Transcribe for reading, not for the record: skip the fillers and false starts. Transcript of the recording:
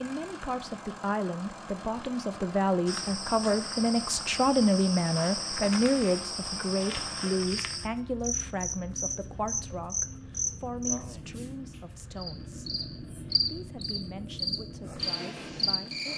In many parts of the island, the bottoms of the valleys are covered in an extraordinary manner by myriads of great, loose, angular fragments of the quartz rock, forming streams of stones. These have been mentioned with surprise by